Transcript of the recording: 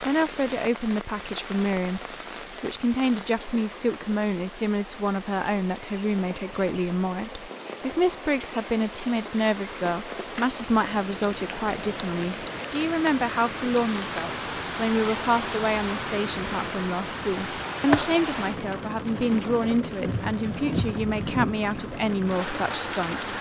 When Elfrida opened the package from Miriam, which contained a Japanese silk kimono similar to one of her own that her roommate had greatly admired. If Miss Briggs had been a timid, nervous girl, matters might have resulted quite differently. "Do you remember how forlorn we felt when we were cast away on the station platform last fall? I'm ashamed of myself for having been drawn into it, and in future you may count me out of any more such stunts."